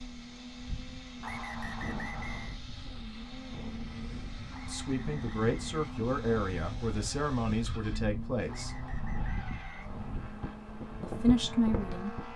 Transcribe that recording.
Sweeping the great circular area where the ceremonies were to take place. I finished my reading.